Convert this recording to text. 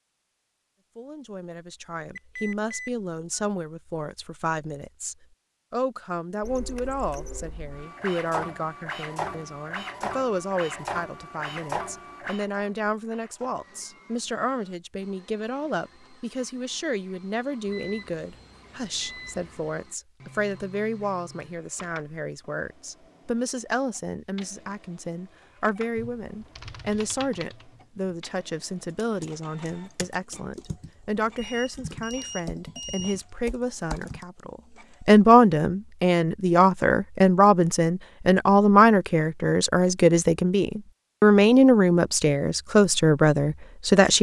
In full enjoyment of his triumph, he must be alone somewhere with Florence for 5 minutes. "Oh, come, that won't do at all," said Harry, who had already got her hand in his arm. "A fellow is always entitled to 5 minutes, and then I am down for the next waltz. Mr. Armitage bade me give it all up, because he was sure you would never do any good." "Hush," said Florence, afraid that the very walls might hear the sound of Harry's words. "But Mrs. Ellison and Mrs. Atkinson are very women, and the sergeant, though the touch of sensibility is on him, is excellent, and Dr. Harrison's county friend and his prig of a son are capital, and Bondum, and the author, and Robinson, and all the minor characters are as good as they can be." She remained in a room upstairs, close to her brother, so that she